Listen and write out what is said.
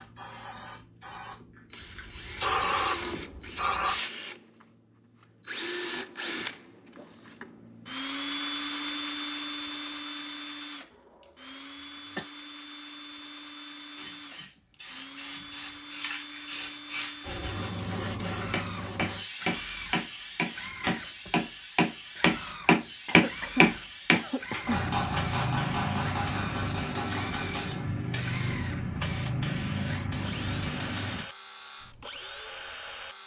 (no speech)